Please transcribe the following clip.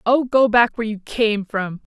Oh, go back where you came from.